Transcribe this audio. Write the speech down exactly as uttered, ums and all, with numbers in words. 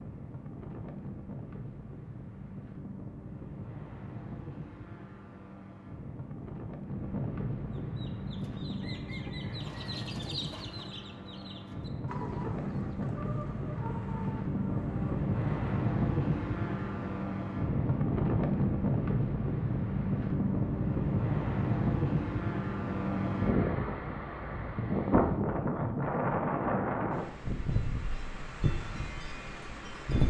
(no speech)